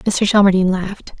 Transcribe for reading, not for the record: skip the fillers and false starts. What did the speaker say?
Mr. Shelmerdine laughed.